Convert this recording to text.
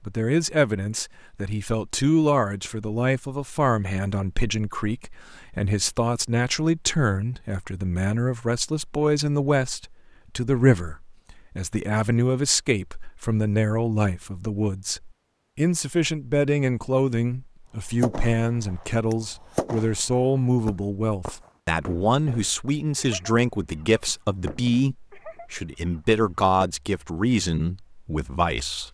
but there is evidence that he felt too large for the life of a farmhand on Pigeon Creek, and his thoughts naturally turned, after the manner of restless boys in the West, to the river as the avenue of escape from the narrow life of the woods. Insufficient bedding and clothing, a few pans and kettles, were their sole movable wealth. That one who sweetens his drink with the gifts of the bee should embitter God's gift reason with vice.